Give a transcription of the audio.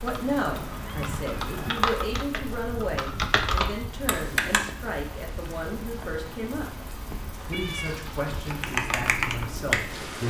What now? I said. If you were able to run away and then turn and strike at the one who first came up. Putting such questions as that to myself